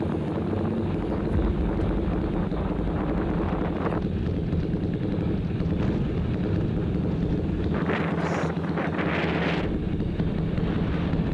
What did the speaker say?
(no speech)